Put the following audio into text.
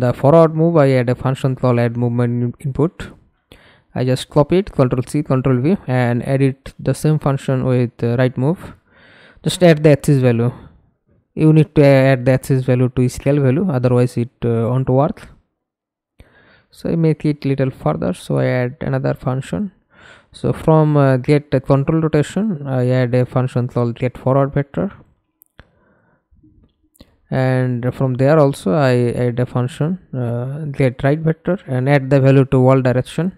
the forward move, I add a function called add movement input. I just copy it, Ctrl C, Ctrl V, and edit the same function with right move. Just add the axis value. You need to add the axis value to scale value, otherwise it won't work. So I make it little further, so I add another function. So from get control rotation, I add a function called get forward vector, and from there also I add a function get right vector and add the value to all direction.